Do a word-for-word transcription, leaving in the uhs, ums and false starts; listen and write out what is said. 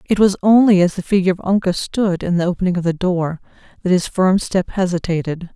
It was only as the figure of Uncas stood in the opening of the door that his firm step hesitated,